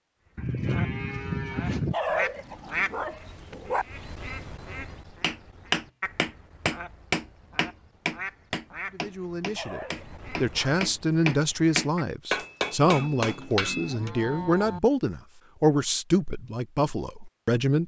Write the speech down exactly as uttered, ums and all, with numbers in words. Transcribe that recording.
Individual initiative, their chaste and industrious lives. Some, like horses and deer, were not bold enough, or were stupid like buffalo. Regiment